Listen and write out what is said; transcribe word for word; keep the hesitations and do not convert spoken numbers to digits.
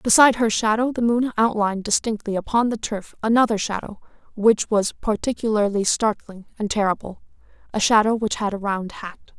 Beside her shadow, the moon outlined distinctly upon the turf another shadow, which was particularly startling and terrible, a shadow which had a round hat.